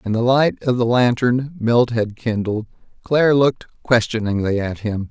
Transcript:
In the light of the lantern Milt had kindled, Claire looked questioningly at him.